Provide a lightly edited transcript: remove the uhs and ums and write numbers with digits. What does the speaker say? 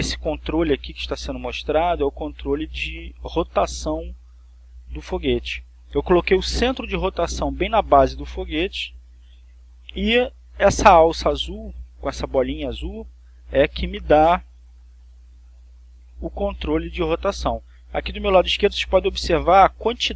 Esse controle aqui que está sendo mostrado é o controle de rotação do foguete. Eu coloquei o centro de rotação bem na base do foguete e essa alça azul, com essa bolinha azul, é que me dá o controle de rotação. Aqui do meu lado esquerdo vocês podem observar